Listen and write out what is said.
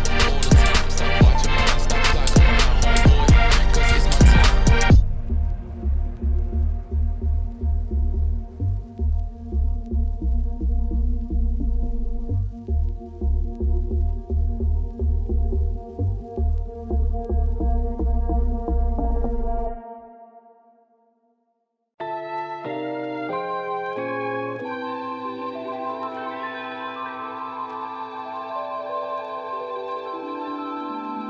(no speech)